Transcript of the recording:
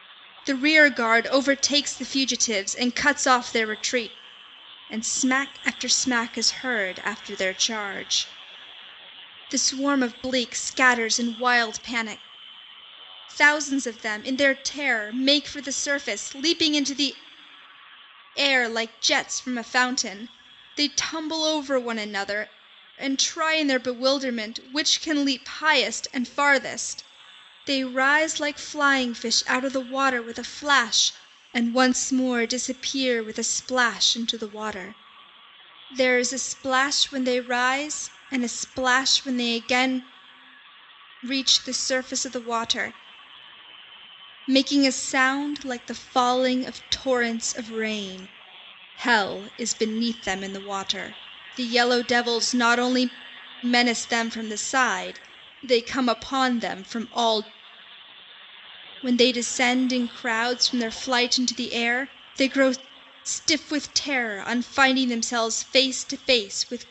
The rear guard overtakes the fugitives and cuts off their retreat, and smack after smack is heard after their charge. The swarm of bleaks scatters in wild panic. Thousands of them, in their terror, make for the surface, leaping into the air like jets from a fountain. They tumble over one another and try in their bewilderment which can leap highest and farthest. They rise like flying fish out of the water with a flash, and once more disappear with a splash into the water. There is a splash when they rise, and a splash when they again reach the surface of the water, making a sound like the falling of torrents of rain. Hell is beneath them in the water. The yellow devils not only menace them from the side, they come upon them from all. When they descend in crowds from their flight into the air, they grow stiff with terror on finding themselves face to face with